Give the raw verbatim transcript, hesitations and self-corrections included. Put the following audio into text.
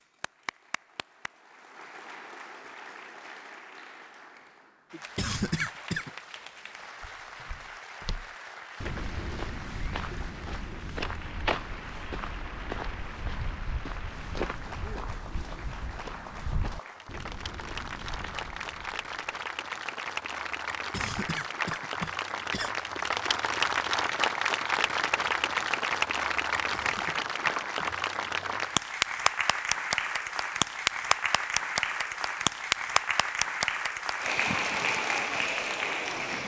(no speech)